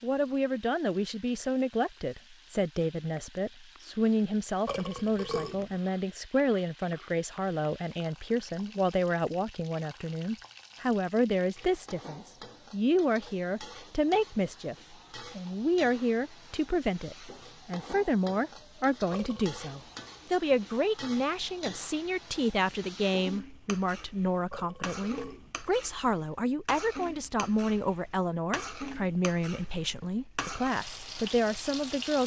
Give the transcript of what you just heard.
"What have we ever done that we should be so neglected?" said David Nesbitt, swinging himself from his motorcycle and landing squarely in front of Grace Harlowe and Ann Pierson while they were out walking one afternoon. "However, there is this difference. You are here to make mischief, and we are here to prevent it, and furthermore are going to do so." "There'll be a great gnashing of senior teeth after the game," remarked Nora confidently. "Grace Harlowe, are you ever going to stop mourning over Eleanor?" cried Miriam impatiently. "The class, but there are some of the girls